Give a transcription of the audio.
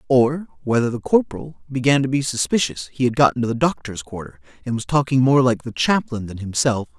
or whether the corporal began to be suspicious he had gotten to the doctor's quarter and was talking more like the chaplain than himself